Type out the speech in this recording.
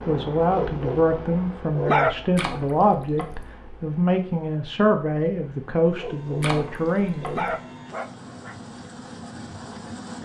was allowed to divert them from their ostensible object of making a survey of the coast of the Mediterranean.